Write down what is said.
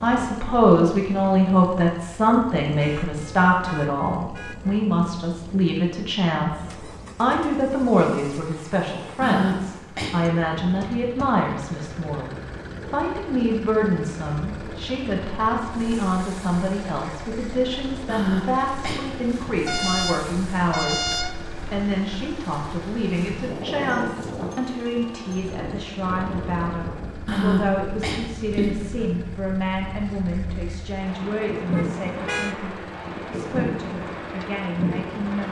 I suppose we can only hope that something may put a stop to it all. We must just leave it to chance. I knew that the Morleys were his special friends. I imagine that he admires Miss Morley. Finding me burdensome, she had passed me on to somebody else with additions that vastly increased my working powers. And then she talked of leaving it to chance. And hurrying tears at the shrine of Balder. And although it was considered a sin for a man and woman to exchange words in the sacred temple, he spoke to her again, making